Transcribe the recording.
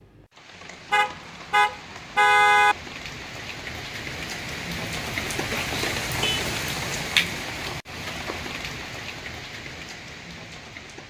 (no speech)